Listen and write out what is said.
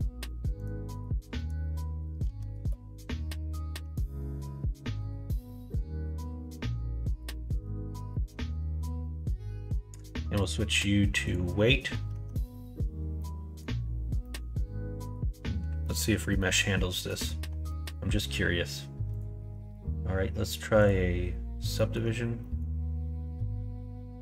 And we'll switch you to weight. Let's see if Remesh handles this. I'm just curious. All right, let's try a subdivision.